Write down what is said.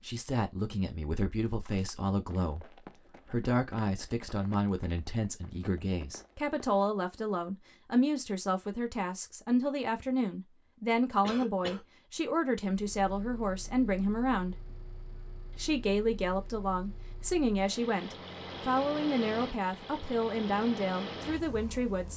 She sat looking at me with her beautiful face all aglow, her dark eyes fixed on mine with an intense and eager gaze. Capitola, left alone, amused herself with her tasks until the afternoon. Then, calling a boy, she ordered him to saddle her horse and bring him around. She gaily galloped along, singing as she went, following the narrow path up hill and down dale through the wintry woods